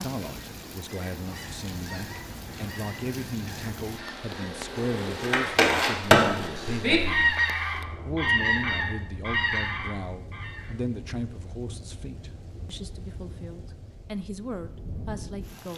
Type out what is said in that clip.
Starlight was glad enough to see me back, and like everything he tackled, had been squaring the balls for getting Towards morning, I heard the old dog growl, and then the tramp of a horse's feet. Wishes to be fulfilled, and his word passed like gold.